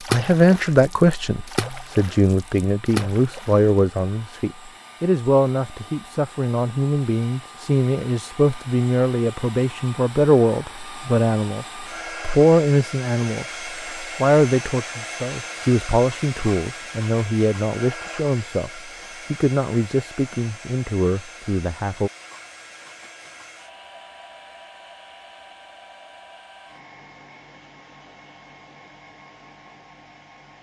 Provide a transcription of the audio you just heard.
"I have answered that question," said June with dignity, and Ruth's lawyer was on his feet. "It is well enough to heap suffering on human beings, seeing it is supposed to be merely a probation for a better world. But animals, poor innocent animals, why are they tortured so?" He was polishing tools, and though he had not wished to show himself, he could not resist speaking into her through the half-open.